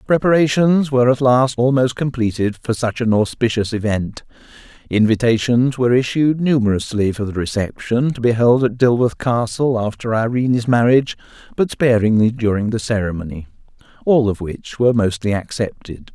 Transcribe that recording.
Preparations were at last almost completed for such an auspicious event. Invitations were issued numerously for the reception to be held at Dilworth Castle after Irene's marriage, but sparingly during the ceremony, all of which were mostly accepted.